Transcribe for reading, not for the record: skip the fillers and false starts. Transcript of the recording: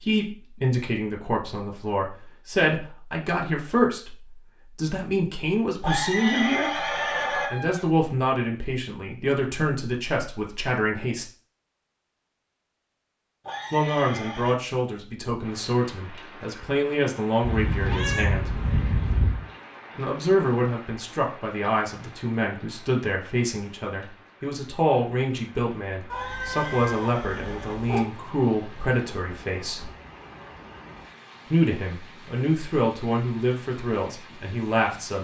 He," indicating the corpse on the floor, "said I got here first. Does that mean Cain was pursuing him here?" And as the wolf nodded impatiently, the other turned to the chest with chattering haste. Long arms and broad shoulders betokened the swordsman, as plainly as the long rapier in his hand. An observer would have been struck by the eyes of the two men who stood there facing each other. He was a tall, rangy-built man, supple as a leopard and with a lean, cruel, predatory face. New to him, a new thrill to one who lived for thrills, and he laughed suddenly.